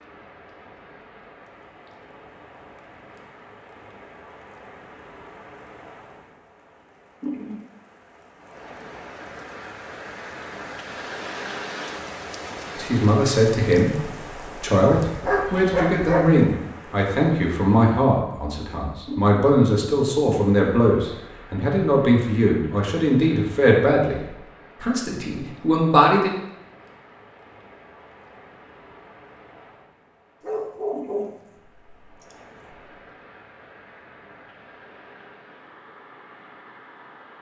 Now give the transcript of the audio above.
His mother said to him, "Child, where did you get that ring?" "I thank you from my heart," answered Hans. "My bones are still sore from their blows, and had it not been for you, I should indeed have fared badly." Constantine, who embodied the